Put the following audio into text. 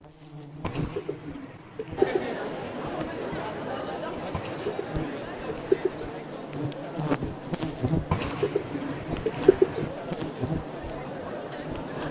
(no speech)